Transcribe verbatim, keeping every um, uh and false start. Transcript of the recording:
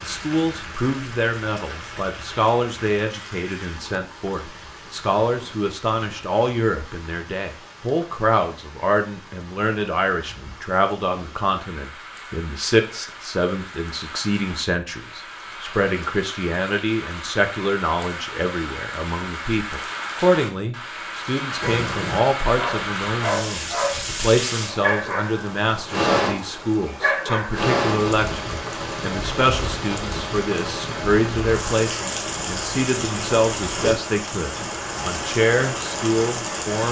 Schools proved their mettle by the scholars they educated and sent forth, scholars who astonished all Europe in their day. Whole crowds of ardent and learned Irishmen traveled on the continent in the sixth, seventh, and succeeding centuries, spreading Christianity and secular knowledge everywhere among the people. Accordingly, students came from all parts of the known world to place themselves under the masters of these schools, some particular lecture, and the special students for this hurried to their places and seated themselves as best they could, on chair, stool, form,